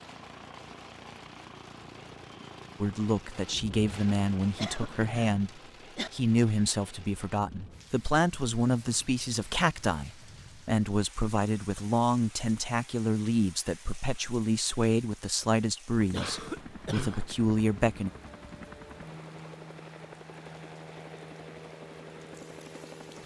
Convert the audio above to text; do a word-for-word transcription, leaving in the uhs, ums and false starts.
look that she gave the man when he took her hand, he knew himself to be forgotten. The plant was one of the species of cacti, and was provided with long, tentacular leaves that perpetually swayed with the slightest breeze, with a peculiar beckoning.